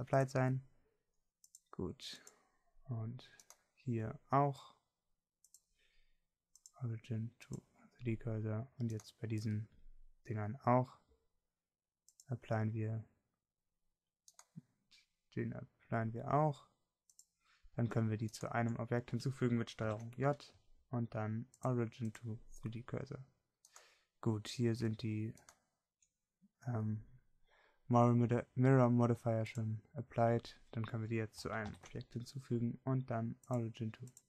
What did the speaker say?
applied sein. Gut. Und hier auch. Origin to 3D Cursor. Und jetzt bei diesen Dingern auch. Applyen wir. Den applyen wir auch. Dann können wir die zu einem Objekt hinzufügen mit Steuerung J. Und dann Origin to 3D Cursor. Gut, hier sind die Mirror Modifier schon applied. Dann können wir die jetzt zu einem Objekt hinzufügen und dann Origin to